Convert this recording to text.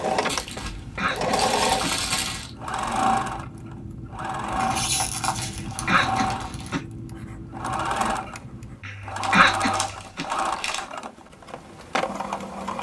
(no speech)